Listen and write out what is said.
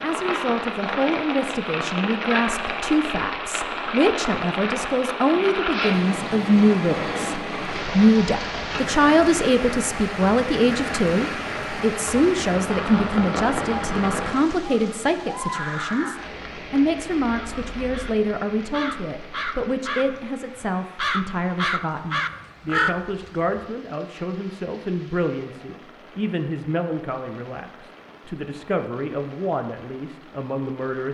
As a result of the whole investigation, we grasped 2 facts, which, however, disclose only the beginnings of new riddles. Muda. The child is able to speak well at the age of 2. It soon shows that it can become adjusted to the most complicated psychic situations, and makes remarks which years later are retold to it, but which it has itself entirely forgotten. The accomplished guardsman outshone himself in brilliancy. Even his melancholy relaxed, to the discovery of one, at least, among the murderous